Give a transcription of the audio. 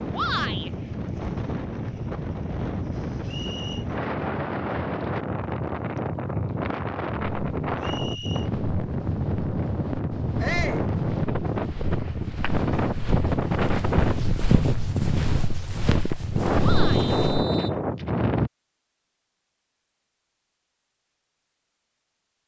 Why? Hey! Why?